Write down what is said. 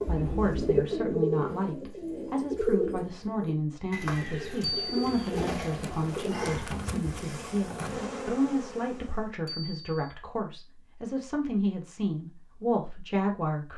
By the horse they are certainly not liked, as is proved by the snorting and stamping of their suite when one of them ventures upon a too close proximity to the field, but only a slight departure from his direct course, as if something he had seen, wolf, jaguar,